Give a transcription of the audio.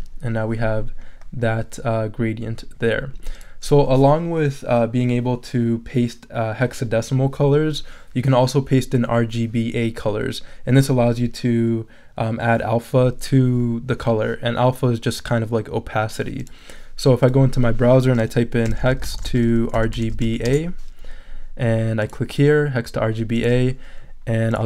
And now we have that gradient there. So along with being able to paste hexadecimal colors, you can also paste in RGBA colors, and this allows you to add alpha to the color, and alpha is just kind of like opacity. So if I go into my browser and I type in hex to RGBA, and I click here, hex to RGBA, and I'll